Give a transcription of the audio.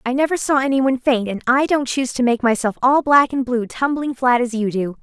I never saw anyone faint, and I don't choose to make myself all black and blue tumbling flat as you do.